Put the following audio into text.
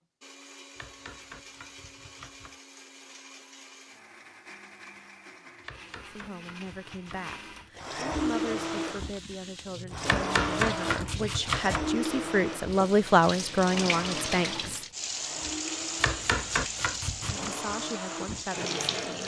Flew home and never came back. Mothers would forbid the other children to go into the river, which had juicy fruits and lovely flowers growing along its banks. When he saw she had one feather missing from her